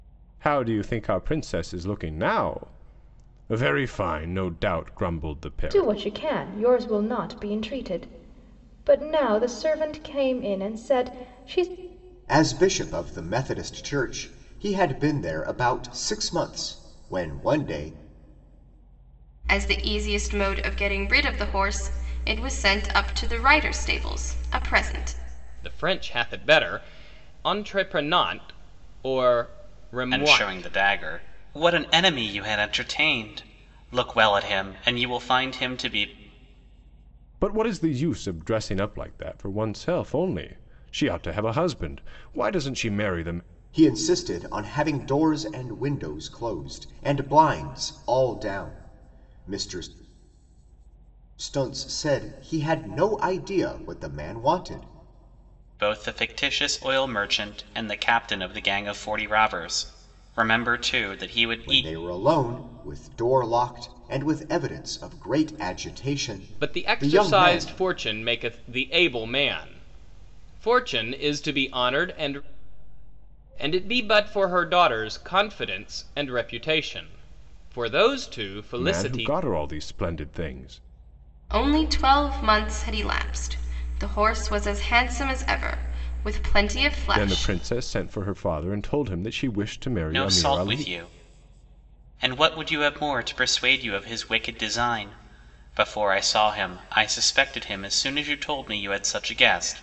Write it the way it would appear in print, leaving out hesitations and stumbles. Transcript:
How do you think our princess is looking now?" "Very fine, no doubt," grumbled the parrot. "Do what you can, yours will not be entreated." But now the servant came in and said, "She's—" As bishop of the Methodist Church, he had been there about 6 months, when one day, as the easiest mode of getting rid of the horse, it was sent up to the writer's stables, a present. The French hath it better, entreprenant, or remoite. And showing the dagger, "What an enemy you had entertained! Look well at him, and you will find him to be—" "But what is the use of dressing up like that for oneself only? She ought to have a husband. Why doesn't she marry them?" He insisted on having doors and windows closed, and blinds all down. Mr. Stuntz said he had no idea what the man wanted. Both the fictitious oil merchant and the captain of the gang of 40 robbers. Remember, too, that he would eat— When they were alone, with door locked, and with evidence of great agitation— But the exercised fortune maketh the able man. Fortune is to be honored, and it be but for her daughter's confidence and reputation. For those two, felicity— Man, who got her all these splendid things? Only 12 months had elapsed. The horse was as handsome as ever, with plenty of flesh. Then the princess sent for her father and told him that she wished to marry Amir Ali. No salt with you. And what would you have more to persuade you of his wicked design? Before I saw him, I suspected him as soon as you told me you had such a guest.